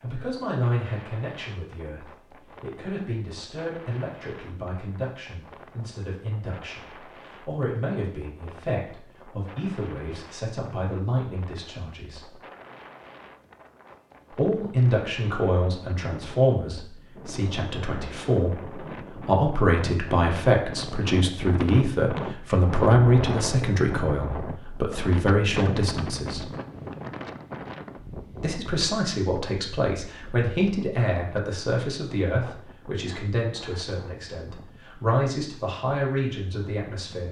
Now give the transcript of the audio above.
And because my line had connection with the Earth, it could have been disturbed electrically by conduction instead of induction, or it may have been the effect of ether waves set up by the lightning discharges. All induction coils and transformers, see Chapter 24, are operated by effects produced through the ether from the primary to the secondary coil, but through very short distances. This is precisely what takes place when heated air at the surface of the Earth, which is condensed to a certain extent, rises to the higher regions of the atmosphere